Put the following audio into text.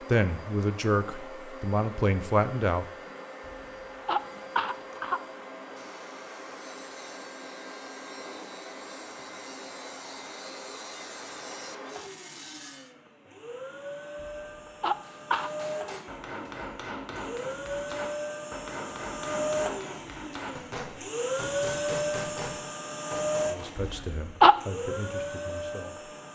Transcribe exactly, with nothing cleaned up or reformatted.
Then, with a jerk, the monoplane flattened out. Pets to him. I'd get interested myself.